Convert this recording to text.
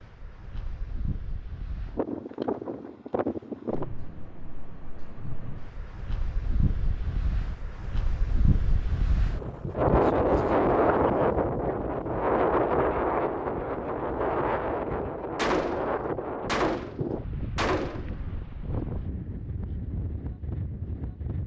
(no speech)